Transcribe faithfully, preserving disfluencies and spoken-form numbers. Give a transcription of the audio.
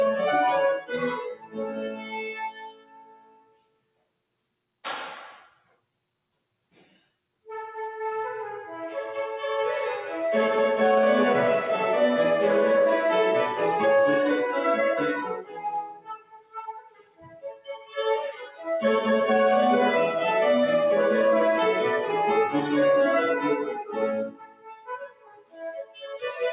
(no speech)